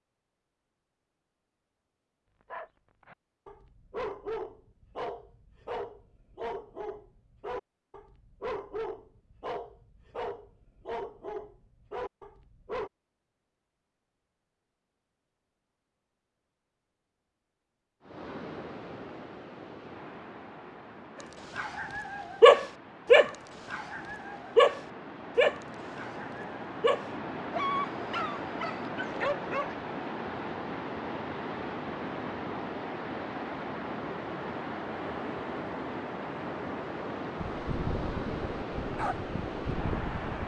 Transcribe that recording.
(no speech)